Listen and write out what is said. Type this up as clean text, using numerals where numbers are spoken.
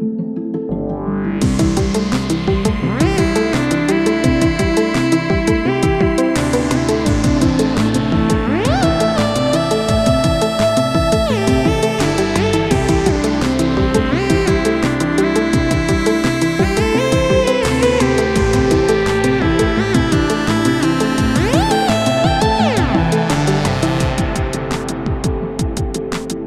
(no speech)